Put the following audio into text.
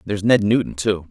There's Ned Newton, too.